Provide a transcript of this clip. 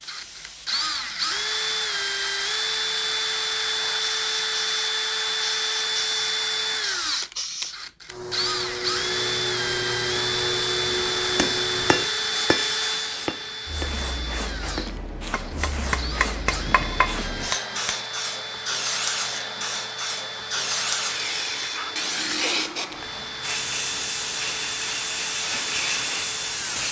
(no speech)